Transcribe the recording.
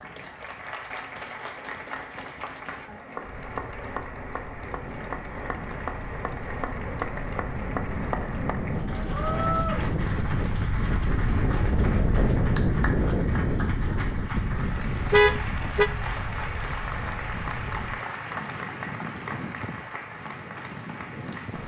(no speech)